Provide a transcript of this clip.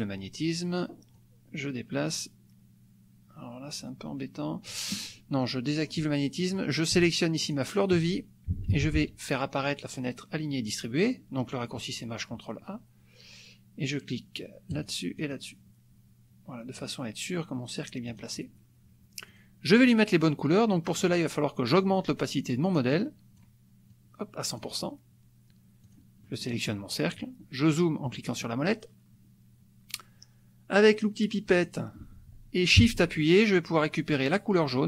Le magnétisme, je déplace. Alors là c'est un peu embêtant. Non, je désactive le magnétisme, je sélectionne ici ma fleur de vie et je vais faire apparaître la fenêtre alignée et distribuée. Donc le raccourci c'est Maj CTRL A. Et je clique là-dessus et là-dessus. Voilà, de façon à être sûr que mon cercle est bien placé. Je vais lui mettre les bonnes couleurs, donc pour cela il va falloir que j'augmente l'opacité de mon modèle. Hop, à 100%. Je sélectionne mon cercle, je zoome en cliquant sur la molette. Avec l'outil pipette et Shift appuyé, je vais pouvoir récupérer la couleur jaune.